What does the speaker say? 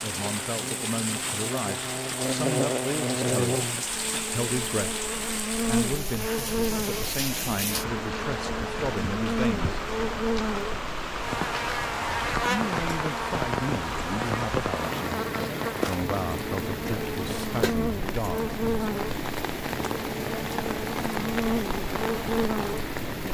Edmond felt that the moment had arrived. Summoned up his courage, held his breath, and would have been happy if at the same time he could have repressed the throbbing of his veins. In even 5 minutes we will have about it. Danglars felt a dreadful spasm of dark.